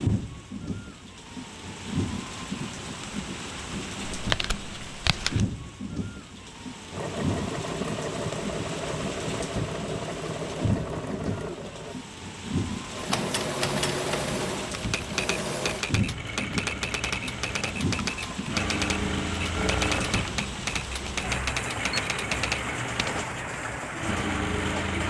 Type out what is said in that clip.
(no speech)